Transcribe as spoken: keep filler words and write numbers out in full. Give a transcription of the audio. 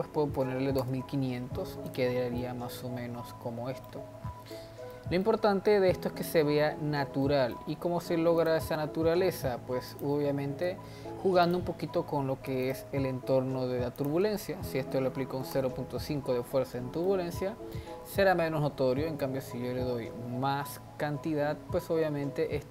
pues puedo ponerle dos mil quinientos y quedaría más o menos como esto. Lo importante de esto es que se vea natural. ¿Y cómo se logra esa naturaleza? Pues obviamente jugando un poquito con lo que es el entorno de la turbulencia. Si esto le aplico un cero punto cinco de fuerza en turbulencia, será menos notorio. En cambio, si yo le doy más cantidad, pues obviamente